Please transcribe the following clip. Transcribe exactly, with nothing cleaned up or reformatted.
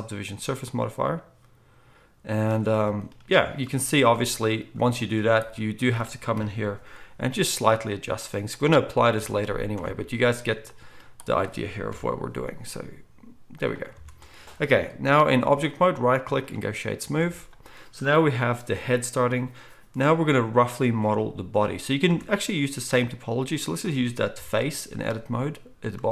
subdivision surface modifier. And um, yeah, you can see obviously once you do that, you do have to come in here and just slightly adjust things. We're going to apply this later anyway, but you guys get the idea here of what we're doing. So there we go. Okay, now in object mode, right click and go shade smooth. So now we have the head starting. Now we're going to roughly model the body. So you can actually use the same topology. So let's just use that face in edit mode at the bottom.